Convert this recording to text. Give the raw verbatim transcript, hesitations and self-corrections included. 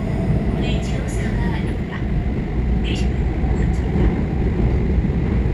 (no speech)